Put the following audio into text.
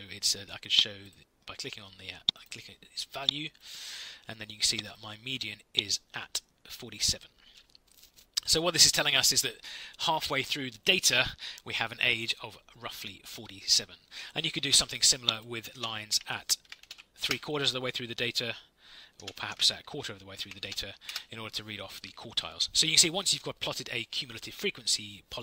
it said I could show by clicking on I click on its value, and then you can see that my median is at 47. So what this is telling us is that halfway through the data we have an age of roughly 47. And you could do something similar with lines at 3/4 of the way through the data, or perhaps at 1/4 of the way through the data, in order to read off the quartiles. So you can see once you've got plotted a cumulative frequency